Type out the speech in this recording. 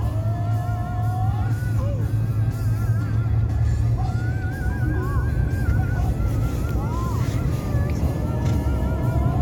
(no speech)